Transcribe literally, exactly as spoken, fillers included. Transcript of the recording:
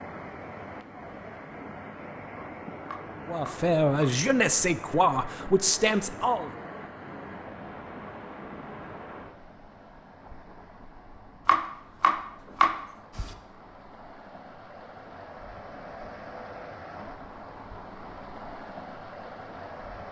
Faire a je ne sais quoi, which stamps all.